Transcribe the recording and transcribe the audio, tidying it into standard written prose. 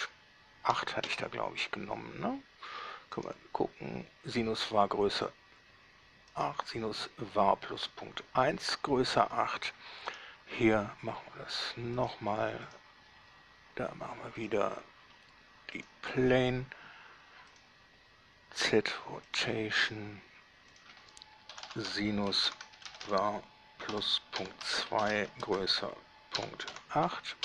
8 hatte ich da, glaube ich, genommen. Ne? Können wir gucken. Sinus war Größe 8, Sinus war plus Punkt 1 größer 8. Hier machen wir das nochmal. Da machen wir wieder die Plane Z Rotation. Sinus war plus Punkt 2 größer Punkt 8.